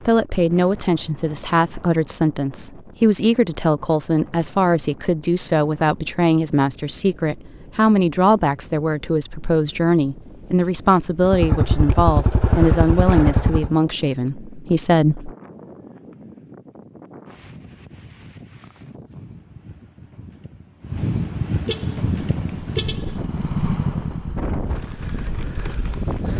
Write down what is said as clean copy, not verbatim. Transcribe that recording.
Philip paid no attention to this half-uttered sentence. He was eager to tell Coulson, as far as he could do so without betraying his master's secret, how many drawbacks there were to his proposed journey, and the responsibility which it involved, and his unwillingness to leave Monkshaven. He said,